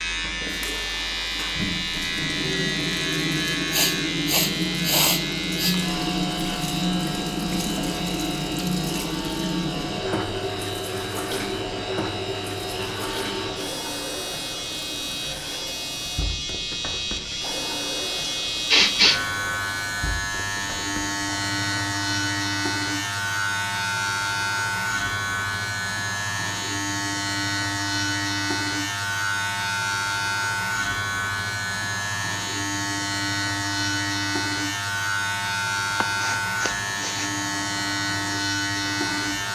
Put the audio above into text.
(no speech)